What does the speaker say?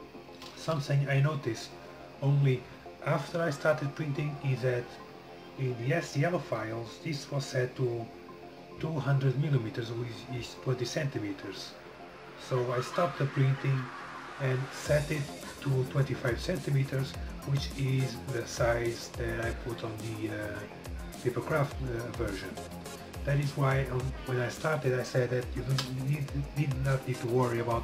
Something I noticed only after I started printing is that in the STL files this was set to 200 mm, which is 20 centimeters. So I stopped the printing and set it to 25 centimeters, which is the size that I put on the Papercraft version. That is why when I started I said that you did not need to worry about